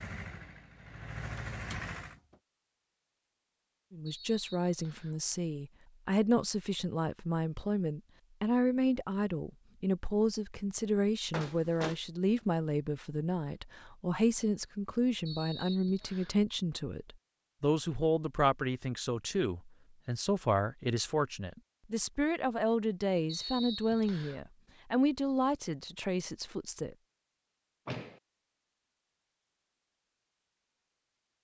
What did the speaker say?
moon was just rising from the sea. I had not sufficient light for my employment, and I remained idle, in a pause of consideration of whether I should leave my labour for the night, or hasten its conclusion by an unremitting attention to it. Those who hold the property think so too, and so far it is fortunate. The spirit of elder days found a dwelling here, and we delighted to trace its footsteps.